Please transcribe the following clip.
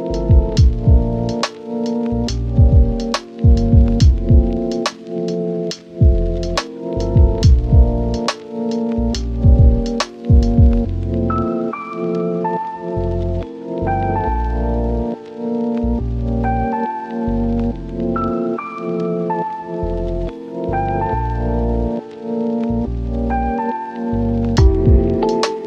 (no speech)